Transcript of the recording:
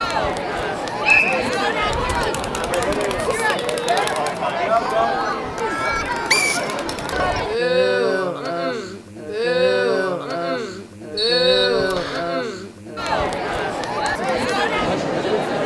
(no speech)